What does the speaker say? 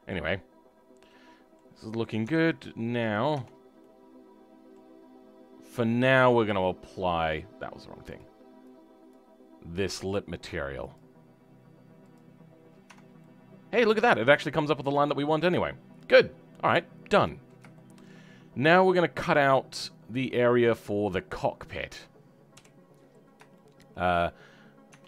Anyway. This is looking good. Now... For now, we're going to apply... That was the wrong thing. This lip material. Hey, look at that. It actually comes up with the line that we want anyway. Good. Alright, done. Now we're going to cut out the area for the cockpit.